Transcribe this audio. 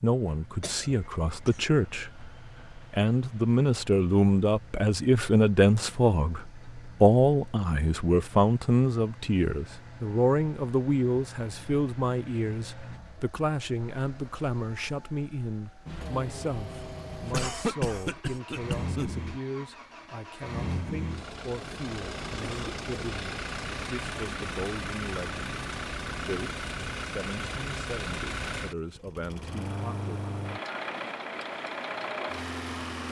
No one could see across the church, and the minister loomed up as if in a dense fog. All eyes were fountains of tears. The roaring of the wheels has filled my ears. The clashing and the clamor shut me in. Myself, my soul in chaos disappears. I cannot think or feel within. This was the Golden Legend, built 1770, letters of Antiquity.